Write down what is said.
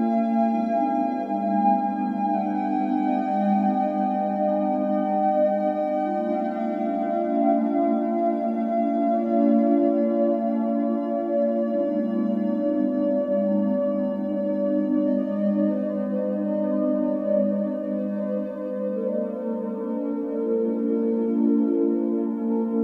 (no speech)